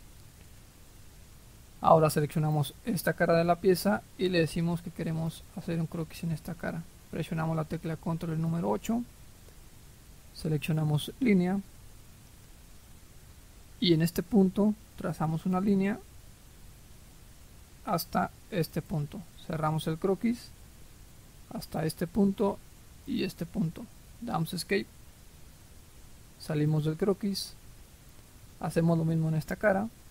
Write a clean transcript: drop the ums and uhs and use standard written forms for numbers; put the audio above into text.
Ahora seleccionamos esta cara de la pieza y le decimos que queremos hacer un croquis en esta cara. Presionamos la tecla control el número 8, seleccionamos línea y en este punto trazamos una línea hasta este punto. Cerramos el croquis hasta este punto y este punto. Damos escape, salimos del croquis, hacemos lo mismo en esta cara,